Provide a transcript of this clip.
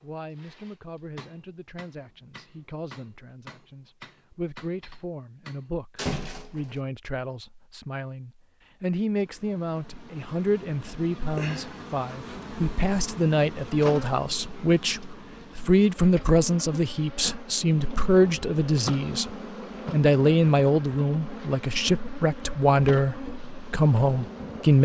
Why, Mr. Micawber has entered the transactions (he calls them transactions) with great form in a book," rejoined Traddles, smiling, "and he makes the amount £103 5." We passed the night at the old house, which, freed from the presence of the Heeps, seemed purged of a disease, and I lay in my old room like a shipwrecked wanderer come home.